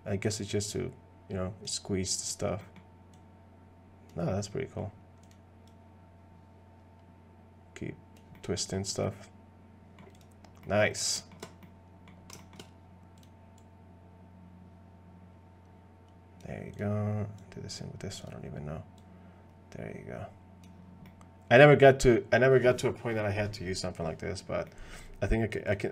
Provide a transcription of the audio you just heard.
I guess it's just to, you know, squeeze the stuff. Oh, that's pretty cool. Keep twisting stuff. Nice. There you go. Do the same with this one. I don't even know. There you go. I never got to a point that I had to use something like this, but I think